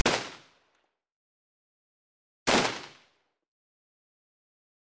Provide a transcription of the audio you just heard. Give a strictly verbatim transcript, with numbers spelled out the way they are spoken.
(no speech)